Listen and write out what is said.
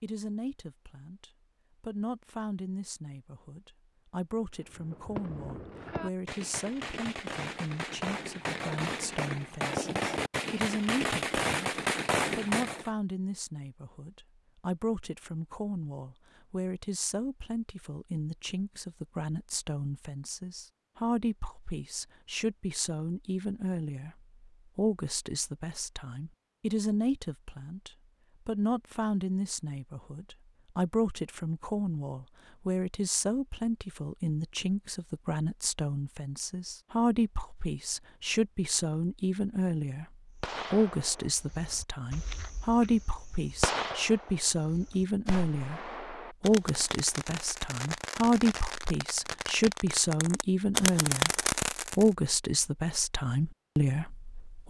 It is a native plant, but not found in this neighbourhood. I brought it from Cornwall, where it is so plentiful in the chinks of the granite stone faces. It is a native plant, but not found in this neighbourhood. I brought it from Cornwall, where it is so plentiful in the chinks of the granite stone fences. Hardy poppies should be sown even earlier. August is the best time. It is a native plant, but not found in this neighbourhood. I brought it from Cornwall, where it is so plentiful in the chinks of the granite stone fences. Hardy poppies should be sown even earlier. August is the best time. Hardy poppies should be sown even earlier. August is the best time. Hardy poppies should be sown even earlier. August is the best time. Earlier.